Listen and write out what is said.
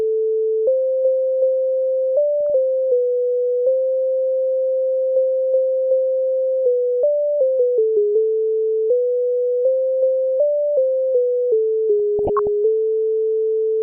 (no speech)